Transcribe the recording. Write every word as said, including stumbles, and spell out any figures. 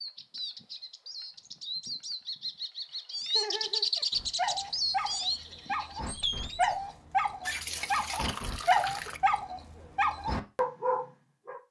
(no speech)